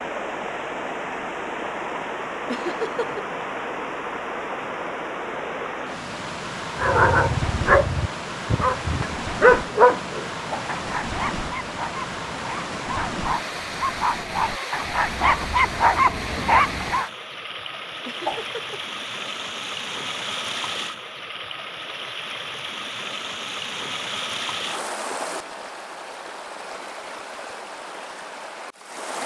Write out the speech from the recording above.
(no speech)